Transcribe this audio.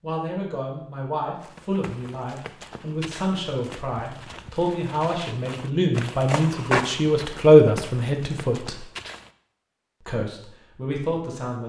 While they were gone, my wife, full of new life, and with some show of pride, told me how I should make the looms by means of which she was to clothe us from head to foot. Coast, where we thought the sound